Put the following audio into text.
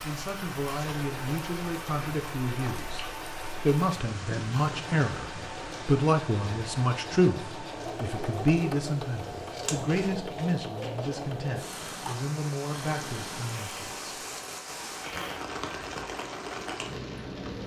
In such a variety of mutually contradictory views, there must have been much error, but likewise much truth, if it could be disentangled. The greatest misery and discontent is in the more backward communities.